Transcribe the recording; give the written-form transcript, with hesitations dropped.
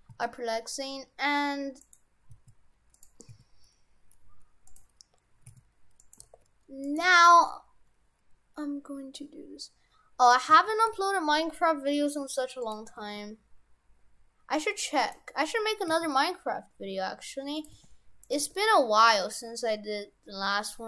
hyperlexing, and now I'm going to do this. Oh, I haven't uploaded Minecraft videos in such a long time. I should check. I should make another Minecraft video actually. It's been a while since I did the last one.